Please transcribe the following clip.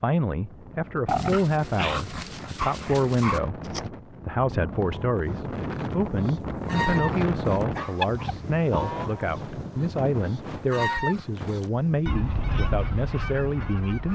Finally, after a full half hour, the top floor window, the house had 4 stories, opened, and Pinocchio saw a large snail look out. In this island, there are places where one may eat without necessarily being eaten.